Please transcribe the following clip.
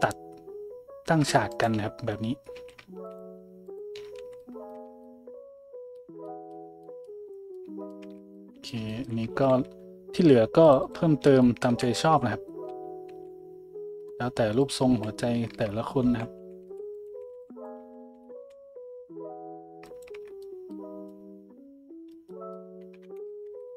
ตัดตั้งฉากกันนะครับแบบนี้โอเคอันนี้ก็ที่เหลือก็เพิ่มเติมตามใจชอบนะครับแล้วแต่รูปทรงหัวใจแต่ละคนนะครับ